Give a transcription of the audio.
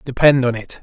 Depend on it.